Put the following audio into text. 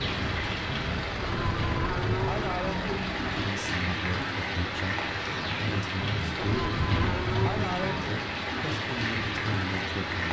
I got it.